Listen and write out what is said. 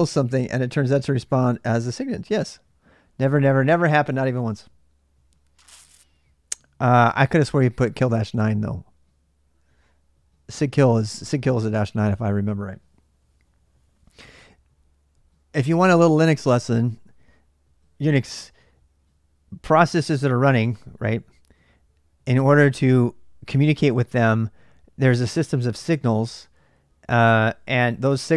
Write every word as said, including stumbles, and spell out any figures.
something and it turns out to respond as a SIGINT. Yes. Never, never, never happened. Not even once. Uh, I could have swore you put kill dash nine though. Sig kill is sig kill is a dash nine if I remember right. If you want a little Linux lesson, Unix processes that are running, right? In order to communicate with them, there's a systems of signals, uh, and those signals